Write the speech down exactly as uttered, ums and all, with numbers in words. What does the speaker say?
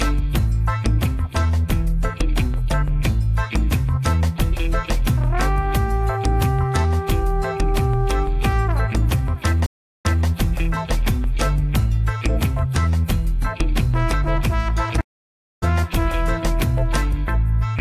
(no speech)